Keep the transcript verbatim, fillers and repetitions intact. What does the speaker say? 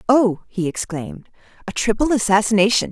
"Oh," he exclaimed, "a triple assassination!